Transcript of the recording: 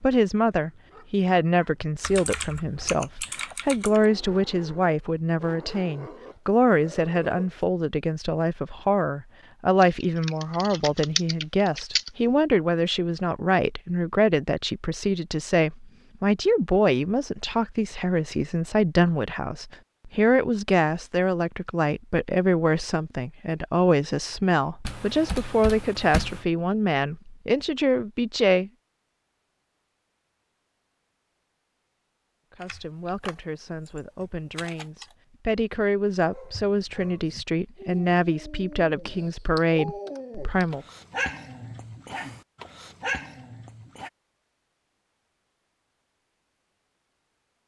But his mother, he had never concealed it from himself, had glories to which his wife would never attain, glories that had unfolded against a life of horror, a life even more horrible than he had guessed. He wondered whether she was not right, and regretted that she proceeded to say, "My dear boy, you mustn't talk these heresies inside Dunwood House." Here it was gas, there electric light, but everywhere something, and always a smell. But just before the catastrophe, one man, Integer Biche, custom, welcomed her sons with open drains. Betty Curry was up, so was Trinity Street, and navvies peeped out of King's Parade. Primal.